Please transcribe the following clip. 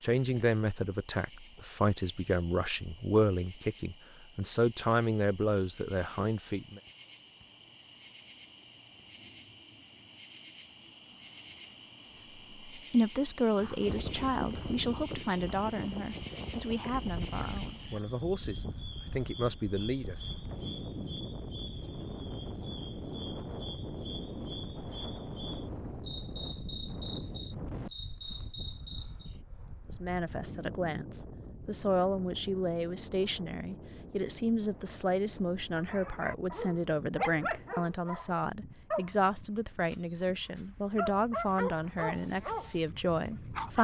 Changing their method of attack, the fighters began rushing, whirling, kicking, and so timing their blows that their hind feet And if this girl is Ada's child, we shall hope to find a daughter in her, as we have none of our own. One of the horses. I think it must be the leader. Was manifest at a glance. The soil on which she lay was stationary, yet it seemed as if the slightest motion on her part would send it over the brink. Silent on the sod, exhausted with fright and exertion, while her dog fawned on her in an ecstasy of joy.